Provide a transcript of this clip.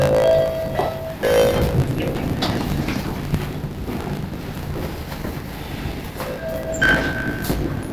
(no speech)